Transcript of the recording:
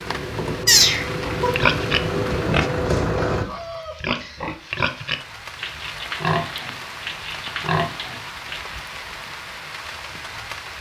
(no speech)